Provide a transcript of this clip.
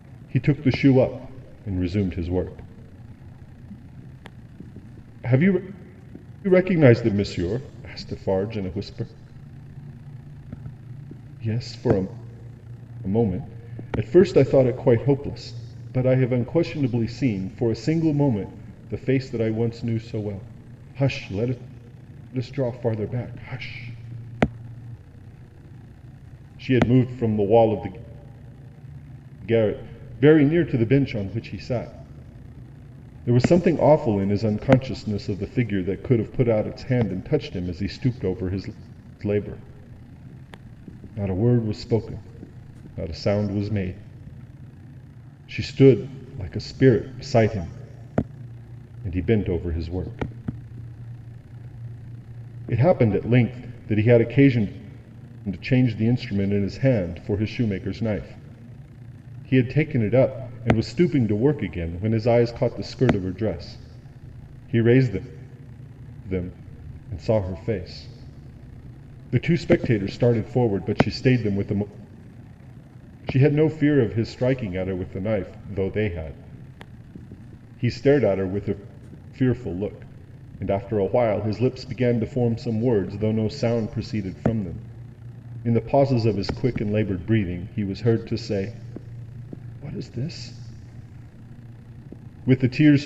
He took the shoe up and resumed his work. "Have you recognized it, monsieur?" asked Defarge in a whisper. "Yes, for a moment. At first I thought it quite hopeless, but I have unquestionably seen, for a single moment, the face that I once knew so well. Hush, let us draw farther back. Hush." She had moved from the wall of the garret, very near to the bench on which he sat. There was something awful in his unconsciousness of the figure that could have put out its hand and touched him as he stooped over his labor. Not a word was spoken. Not a sound was made. She stood like a spirit beside him, and he bent over his work. It happened at length that he had occasion to change the instrument in his hand for his shoemaker's knife. He had taken it up and was stooping to work again when his eyes caught the skirt of her dress. He raised them and saw her face. The two spectators started forward, but she stayed them with a She had no fear of his striking at her with the knife, though they had. He stared at her with a fearful look, and after a while his lips began to form some words, though no sound proceeded from them. In the pauses of his quick and labored breathing, he was heard to say, "What is this?" With the tears